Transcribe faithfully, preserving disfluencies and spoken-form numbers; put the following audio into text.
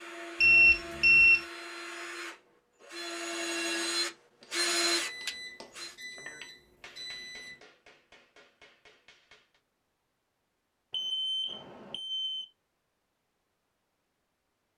(no speech)